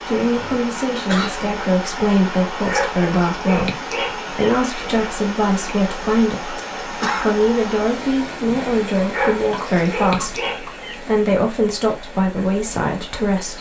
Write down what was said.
During the conversation, the Scarecrow explained their quest for the Dark Well, and asked Jack's advice where to find it, for neither Dorothy nor Ojo could walk very fast, and they often stopped by the wayside to rest.